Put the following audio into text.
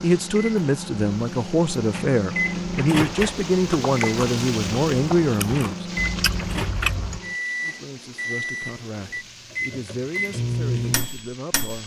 He had stood in the midst of them like a horse at a fair, and he was just beginning to wonder whether he was more angry or amused. Influences for us to counteract. It is very necessary that we should live up to our